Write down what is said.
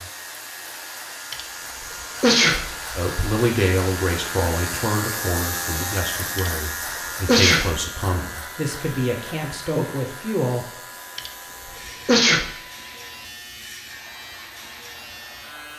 Lily Dale raced Crawley, turned a corner from the Guestwick Road, and came close upon them. This could be a camp stove with fuel.